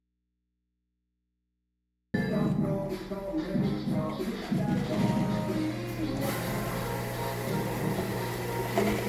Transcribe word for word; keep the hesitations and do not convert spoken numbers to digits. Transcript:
(no speech)